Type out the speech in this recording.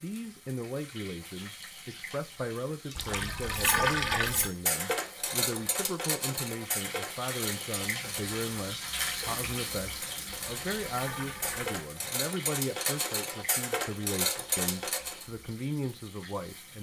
These and the like relations, expressed by relative terms that have others answering them, with a reciprocal intimation of father and son, bigger and less, cause and effect, are very obvious to everyone, and everybody at first sight perceives the relation to the conveniences of life, and